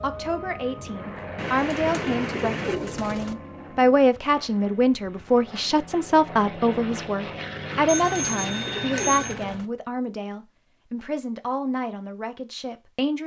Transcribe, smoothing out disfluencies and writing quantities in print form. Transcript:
October 18th. Armadale came to breakfast this morning, by way of catching midwinter before he shuts himself up over his work. At another time, he was back again with Armadale, imprisoned all night on the wrecked ship, dangerous